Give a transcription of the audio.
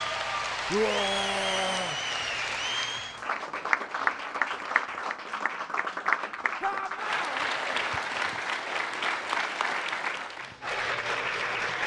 (no speech)